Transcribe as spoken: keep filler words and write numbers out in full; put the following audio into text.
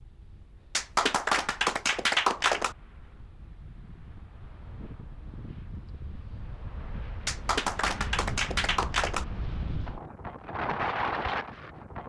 (no speech)